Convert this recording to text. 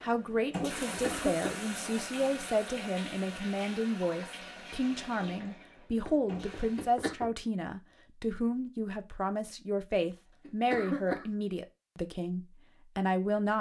How great was his despair when Soussier said to him in a commanding voice, "King Charming, behold the Princess Troutina, to whom you have promised your faith. Marry her immediately, the king, and I will not